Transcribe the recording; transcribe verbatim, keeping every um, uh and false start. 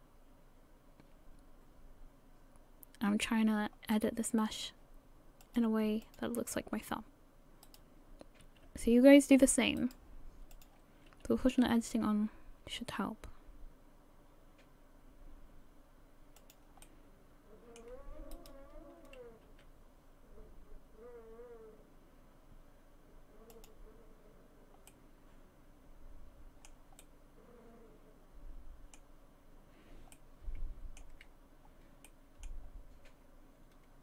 I'm trying to edit this mesh in a way that looks like my thumb. So you guys do the same. So pushing the editing on should help.